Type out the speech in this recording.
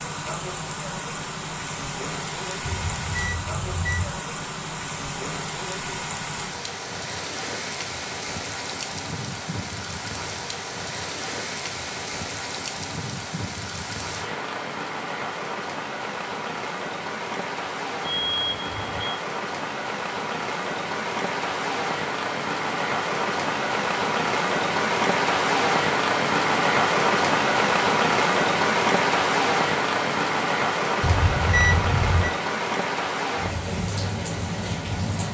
(no speech)